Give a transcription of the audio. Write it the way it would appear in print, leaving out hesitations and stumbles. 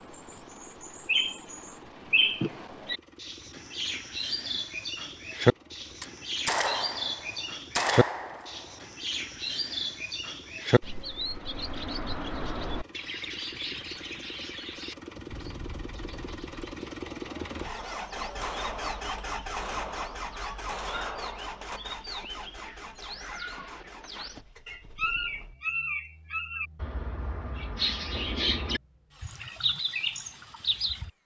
(no speech)